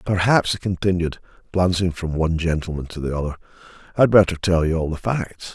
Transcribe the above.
"Perhaps," he continued, glancing from one gentleman to the other, "I'd better tell you all the facts.